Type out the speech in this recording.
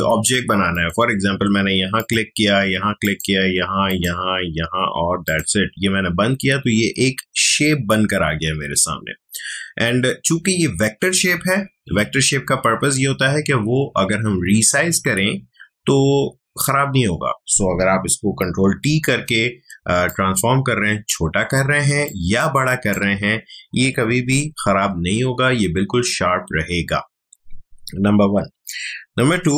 Object बनाना है। For example मैंने यहाँ क्लिक किया, यहाँ क्लिक किया, यहाँ और दैट्स इट। ये मैंने बंद किया तो ये एक शेप बनकर आ गया मेरे सामने। एंड चूंकि ये वेक्टर शेप है, वेक्टर शेप का पर्पस ये होता है कि वो अगर हम रीसाइज करें तो खराब नहीं होगा। सो अगर आप इसको कंट्रोल T करके ट्रांसफॉर्म कर रहे हैं, छोटा कर रहे हैं या बड़ा कर रहे हैं, ये कभी भी खराब नहीं होगा, ये बिल्कुल शार्प रहेगा। नंबर 1। नंबर 2,